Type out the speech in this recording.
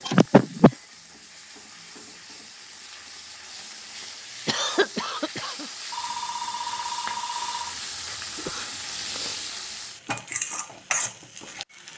(no speech)